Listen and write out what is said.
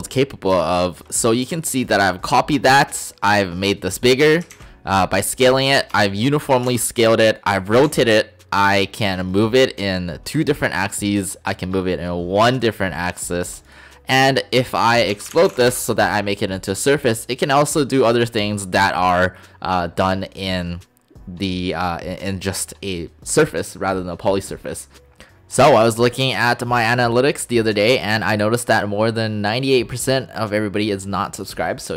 capable of. So you can see that I've copied that, I've made this bigger by scaling it, I've uniformly scaled it, I've rotated it. I can move it in 2 different axes, I can move it in 1 different axis, and if I explode this so that I make it into a surface, it can also do other things that are done in the in just a surface rather than a poly surface. So I was looking at my analytics the other day and I noticed that more than 98% of everybody is not subscribed. So